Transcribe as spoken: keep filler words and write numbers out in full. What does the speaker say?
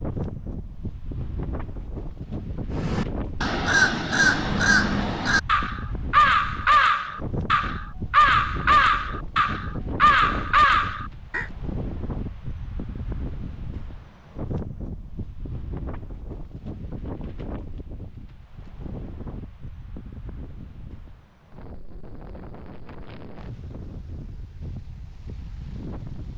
(no speech)